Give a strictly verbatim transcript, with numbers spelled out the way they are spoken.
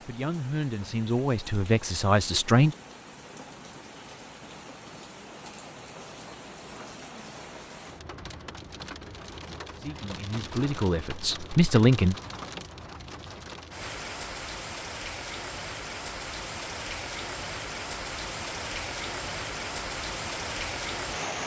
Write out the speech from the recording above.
But young Herndon seems always to have exercised a strange... seeking in his political efforts. Mister Lincoln...